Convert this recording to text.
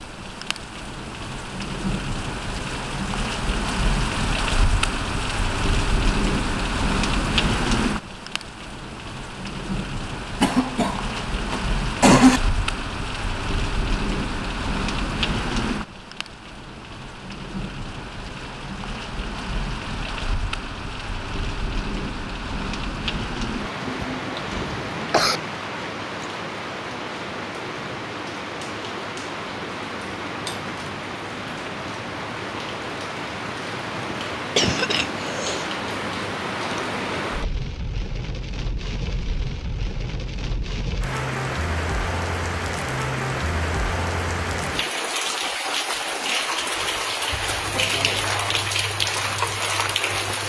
(no speech)